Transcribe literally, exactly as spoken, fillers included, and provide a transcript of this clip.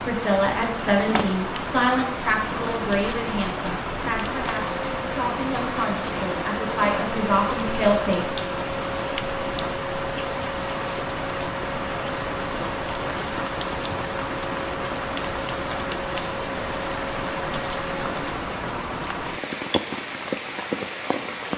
Priscilla at seventeen, silent, practical, brave, and handsome, had perhaps softened unconsciously at the sight of his often pale face.